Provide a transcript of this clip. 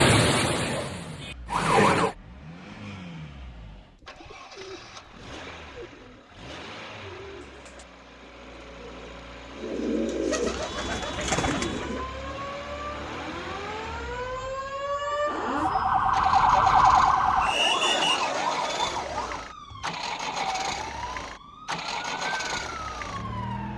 (no speech)